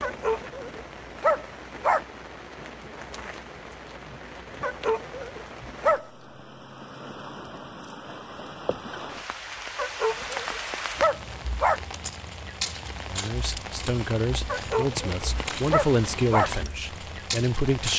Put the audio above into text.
Stonecutters, goldsmiths, wonderful in skill and finish, and in putting to